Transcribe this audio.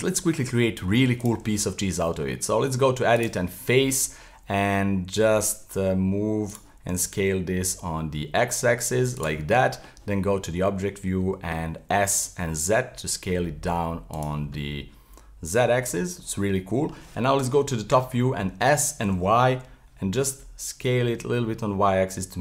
let's quickly create really cool piece of cheese out of it. So let's go to edit and face and just move and scale this on the x-axis like that. Then go to the object view and S and Z to scale it down on the Z-axis. It's really cool. And now let's go to the top view and S and Y and just scale it a little bit on the Y-axis to